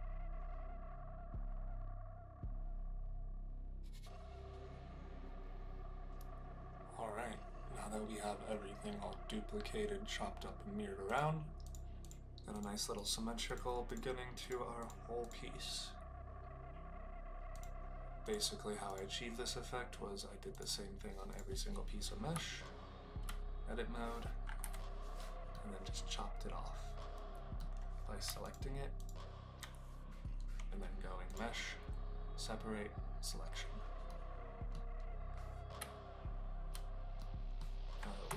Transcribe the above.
Alright, now that we have everything all duplicated, chopped up, and mirrored around, got a nice little symmetrical beginning to our whole piece. Basically how I achieved this effect was I did the same thing on every single piece of mesh, edit mode, and then just chopped it off by selecting it, and then going mesh, separate, selection.